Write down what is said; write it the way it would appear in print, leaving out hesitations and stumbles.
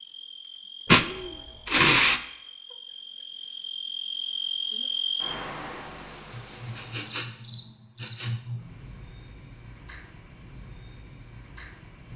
(no speech)